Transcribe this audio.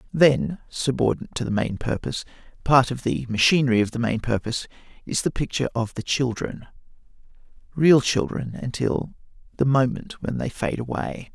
Then, subordinate to the main purpose, part of the machinery of the main purpose, is the picture of the children. Real children until the moment when they fade away.